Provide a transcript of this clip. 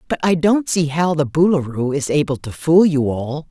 But I don't see how the Boolaroo is able to fool you all.